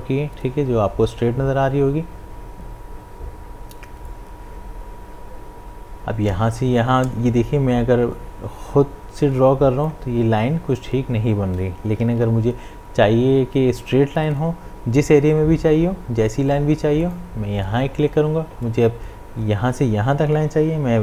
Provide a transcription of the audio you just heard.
की है, ठीक है, जो आपको स्ट्रेट नज़र आ रही होगी। अब यहाँ से यहाँ ये देखिए, मैं अगर ख़ुद से ड्रॉ कर रहा हूँ तो ये लाइन कुछ ठीक नहीं बन रही, लेकिन अगर मुझे चाहिए कि स्ट्रेट लाइन हो, जिस एरिया में भी चाहिए हो, जैसी लाइन भी चाहिए हो, मैं यहाँ क्लिक करूँगा। मुझे अब यहाँ से यहाँ तक लाइन चाहिए, मैं